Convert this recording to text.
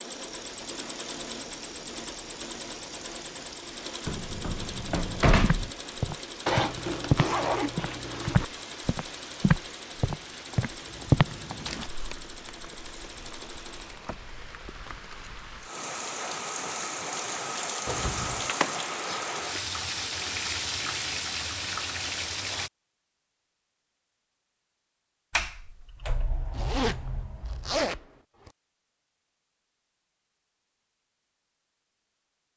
(no speech)